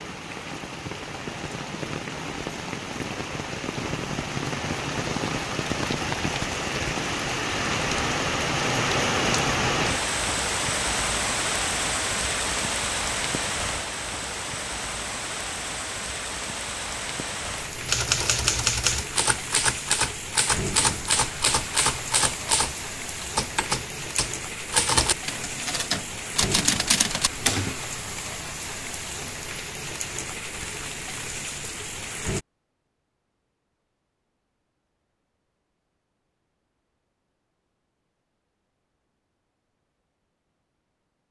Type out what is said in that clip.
(no speech)